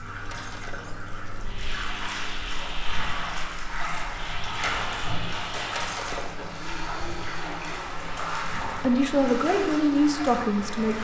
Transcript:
And you shall have a great many new stockings to make